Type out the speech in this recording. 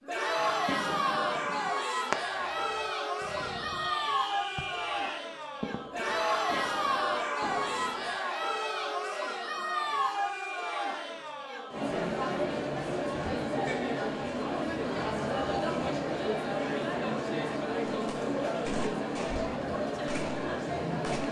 (no speech)